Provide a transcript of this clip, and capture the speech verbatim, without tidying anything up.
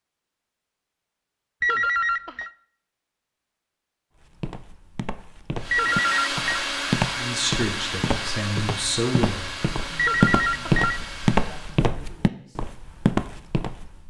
Scrooge that sounded so well.